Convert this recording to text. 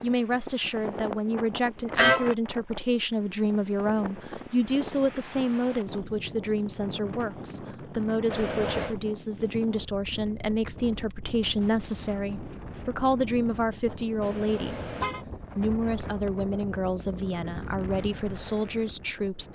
You may rest assured that when you reject an accurate interpretation of a dream of your own, you do so with the same motives with which the dream censor works, the motives with which it produces the dream distortion and makes the interpretation necessary. Recall the dream of our 50-year-old lady. Numerous other women and girls of Vienna are ready for the soldiers, troops,